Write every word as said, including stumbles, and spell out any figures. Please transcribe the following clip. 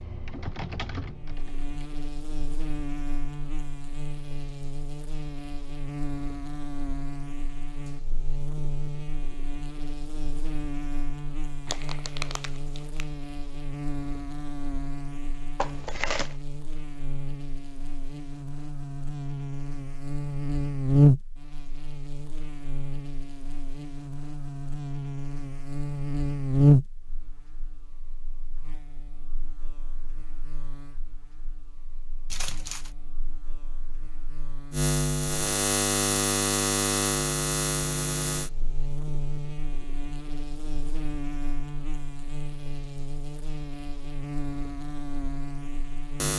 (no speech)